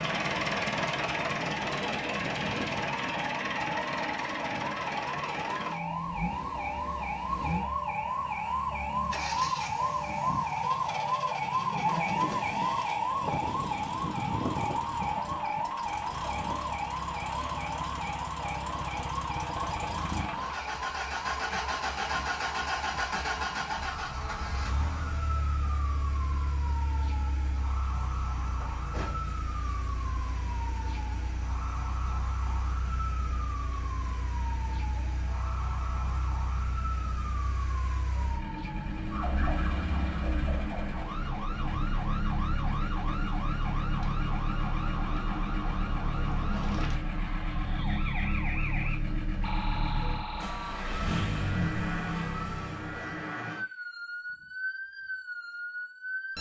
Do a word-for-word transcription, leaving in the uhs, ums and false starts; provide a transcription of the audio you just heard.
(no speech)